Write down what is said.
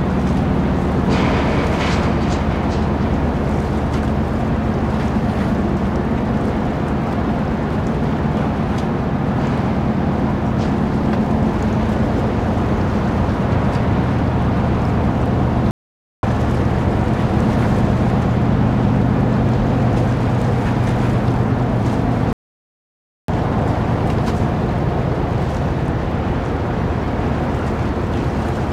(no speech)